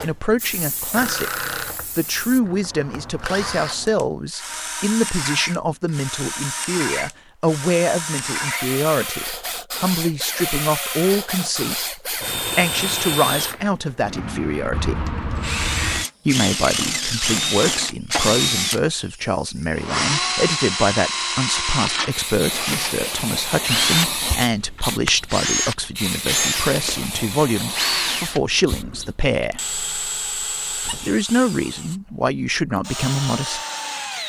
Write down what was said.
In approaching a classic, the true wisdom is to place ourselves in the position of the mental inferior, aware of mental inferiority, humbly stripping off all conceit, anxious to rise out of that inferiority. You may buy the complete works in prose and verse of Charles and Mary Lamb, edited by that unsurpassed expert, Mr. Thomas Hutchinson, and published by the Oxford University Press in 2 volumes for 4 shillings the pair. There is no reason why you should not become a modest